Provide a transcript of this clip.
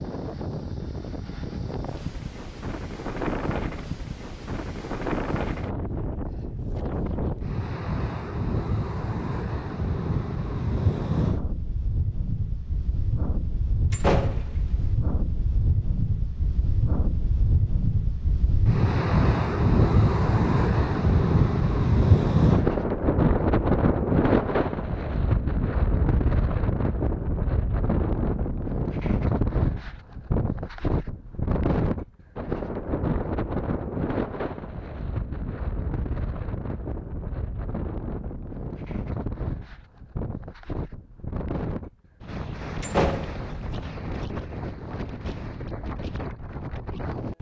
(no speech)